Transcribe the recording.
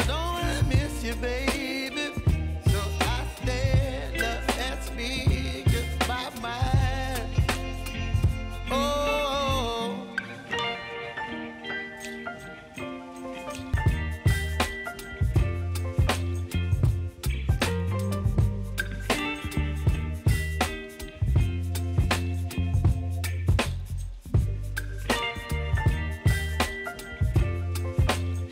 Don't wanna miss you, baby. So I stand up and speak my mind. Oh,